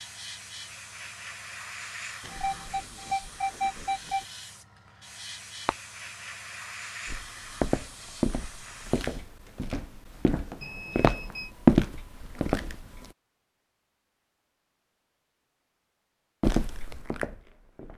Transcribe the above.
(no speech)